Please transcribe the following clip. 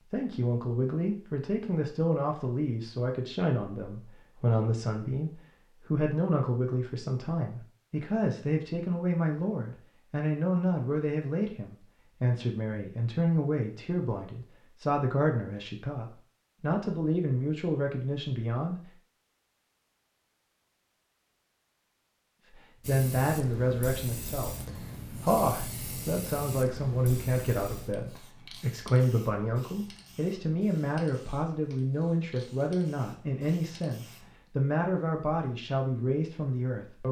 "Thank you, Uncle Wiggily, for taking the stone off the leaves so I could shine on them," went on the sunbeam, who had known Uncle Wiggily for some time. "Because they have taken away my lord, and I know not where they have laid him," answered Mary, and turning away, tear blinded, saw the gardener as she thought. Not to believe in mutual recognition beyond, then that in the resurrection itself. "Ha! That sounds like someone who can't get out of bed," exclaimed the bunny uncle. "It is to me a matter of positively no interest whether or not, in any sense, the matter of our bodies shall be raised from the earth.